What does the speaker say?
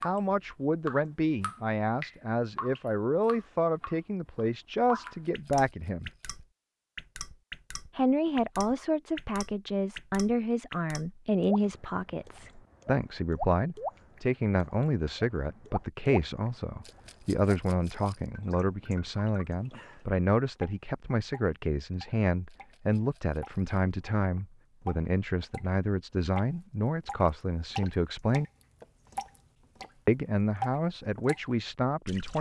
"How much would the rent be?" I asked, as if I really thought of taking the place just to get back at him. Henry had all sorts of packages under his arm and in his pockets. "Thanks," he replied, taking not only the cigarette, but the case also. The others went on talking. Loder became silent again, but I noticed that he kept my cigarette case in his hand and looked at it from time to time, with an interest that neither its design nor its costliness seemed to explain. And the house at which we stopped in